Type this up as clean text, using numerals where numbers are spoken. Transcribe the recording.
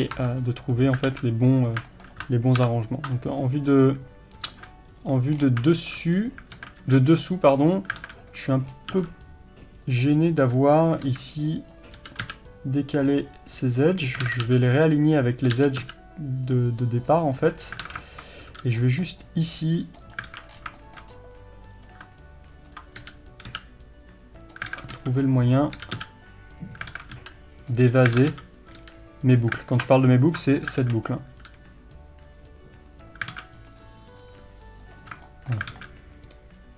de trouver en fait les bons arrangements. Donc en vue de dessous, pardon, je suis un peu gêné d'avoir ici décalé ces edges. Je vais les réaligner avec les edges de départ en fait. Et je vais juste ici trouver le moyen d'évaser mes boucles. Quand je parle de mes boucles, c'est cette boucle. Voilà.